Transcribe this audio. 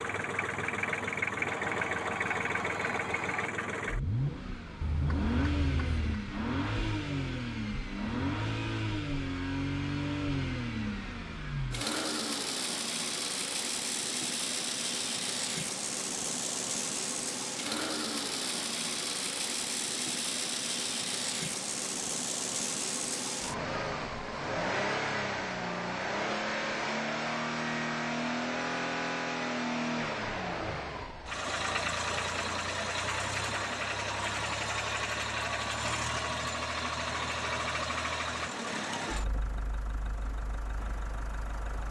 (no speech)